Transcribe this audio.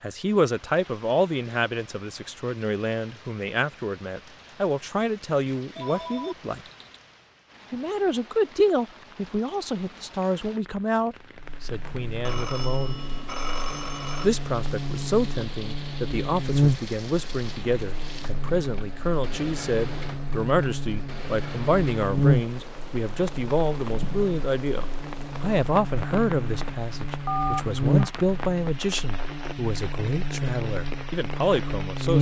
As he was a type of all the inhabitants of this extraordinary land whom they afterward met, I will try to tell you what he looked like. "It matters a good deal if we also hit the stars when we come out," said Queen Anne with a moan. This prospect was so tempting that the officers began whispering together, and presently Colonel Cheese said, "Your Majesty, by combining our brains, we have just evolved a most brilliant idea. I have often heard of this passage, which was once built by a magician who was a great traveler. Even Polychrome was so